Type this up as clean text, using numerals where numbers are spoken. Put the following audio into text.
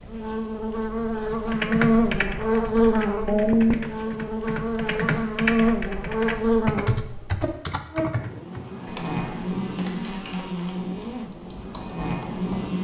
(no speech)